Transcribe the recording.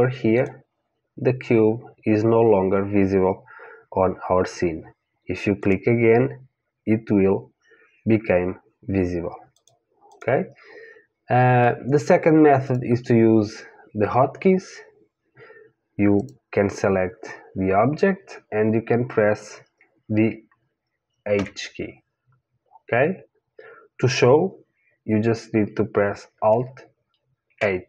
here, the cube is no longer visible on our scene. If you click again, it will become visible. Okay. The second method is to use the hotkeys. You can select the object and you can press the H key. Okay. To show, you just need to press Alt H.